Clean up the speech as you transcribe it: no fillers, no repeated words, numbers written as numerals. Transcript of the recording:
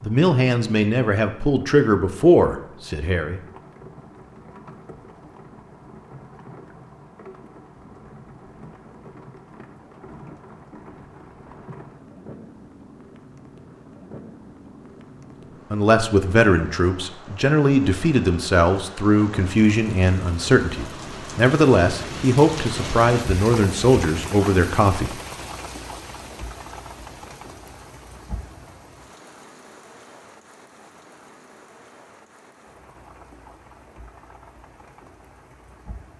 "The mill hands may never have pulled trigger before," said Harry. Unless with veteran troops, generally defeated themselves through confusion and uncertainty. Nevertheless, he hoped to surprise the Northern soldiers over their coffee.